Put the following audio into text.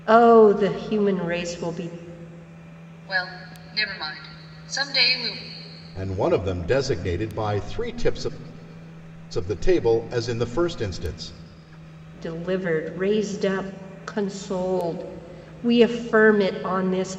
Oh, the human race will be... Well, never mind. Someday we'll... And one of them designated by 3 tips of the table as in the first instance. Delivered, raised up, consoled. We affirm it on this